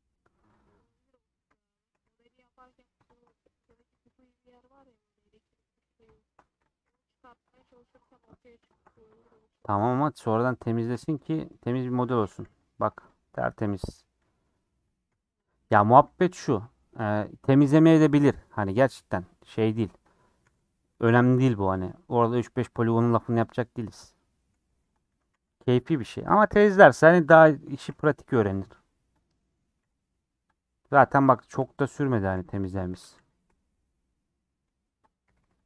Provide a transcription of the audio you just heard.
Modeli yaparken şuradaki kutuyu bir yer var ya, elektrik kutuyu. Çıkartmaya çalışırken ortaya çıkıyor. Tamam ama sonradan temizlesin ki temiz bir model olsun. Bak tertemiz. Ya muhabbet şu. Temizlemeye de bilir. Hani gerçekten şey değil. Önemli değil bu hani. Orada 3-5 poligonun lafını yapacak değiliz. Keyfi bir şey. Ama temizlerse hani daha işi pratik öğrenir. Zaten bak çok da sürmedi hani temizlememiz.